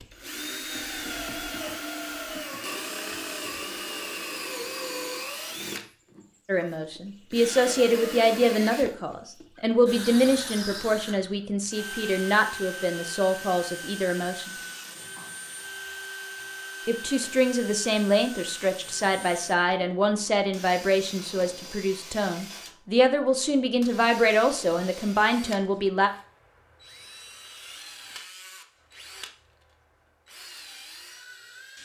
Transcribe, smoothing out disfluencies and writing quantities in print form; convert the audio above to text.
Her emotion be associated with the idea of another cause, and will be diminished in proportion as we conceive Peter not to have been the sole cause of either emotion. If two strings of the same length are stretched side by side, and one set in vibration so as to produce tone, the other will soon begin to vibrate also, and the combined tone will be loud.